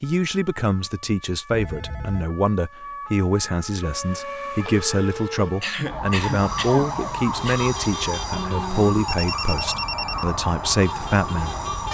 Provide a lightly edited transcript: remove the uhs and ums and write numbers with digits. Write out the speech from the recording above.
He usually becomes the teacher's favorite, and no wonder. He always has his lessons, he gives her little trouble, and is about all that keeps many a teacher at her poorly paid post. The type saved the fat man.